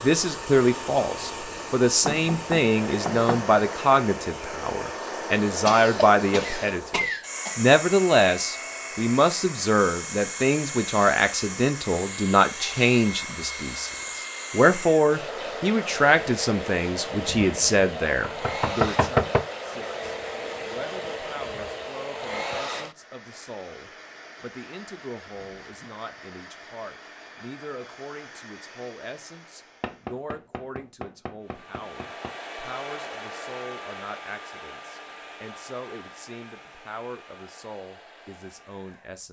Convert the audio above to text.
This is clearly false, for the same thing is known by the cognitive power and desired by the appetitive. Nevertheless, we must observe that things which are accidental do not change the species. Wherefore, he retracted some things which he had said there. The return. 6. Whether the powers flow from the essence of the soul, but the integral whole is not in each part, neither according to its whole essence, nor according to its whole power. Powers of the soul are not accidents, and so it would seem that the power of the soul is its own essence.